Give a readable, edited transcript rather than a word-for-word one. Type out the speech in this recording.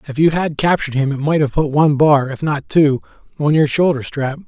If you had captured him, it might have put 1 bar, if not 2, on your shoulder strap.